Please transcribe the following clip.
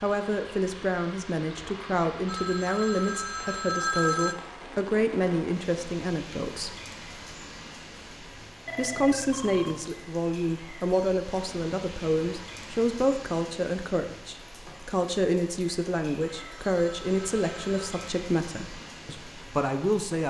However, Phyllis Brown has managed to crowd into the narrow limits at her disposal a great many interesting anecdotes. Miss Constance Naden's volume, A Modern Apostle and Other Poems, shows both culture and courage. Culture in its use of language, courage in its selection of subject matter. But I will say